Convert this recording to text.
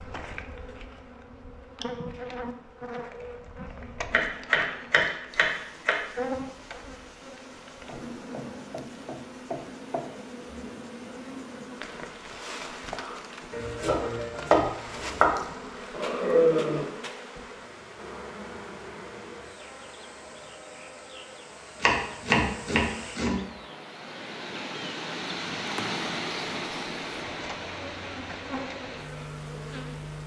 (no speech)